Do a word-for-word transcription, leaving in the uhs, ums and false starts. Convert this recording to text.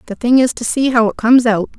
The thing is to see how it comes out.